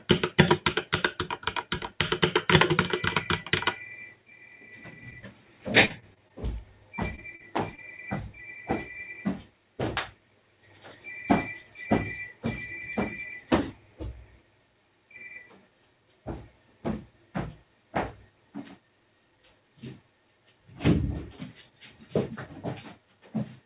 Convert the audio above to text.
(no speech)